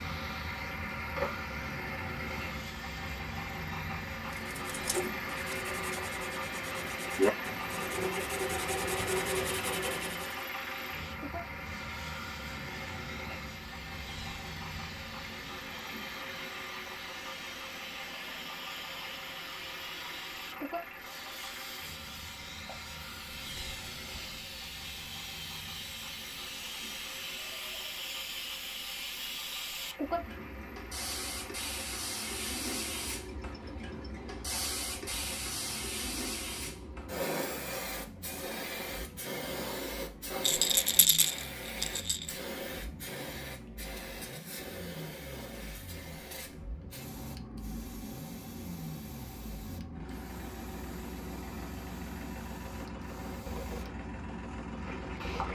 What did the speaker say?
(no speech)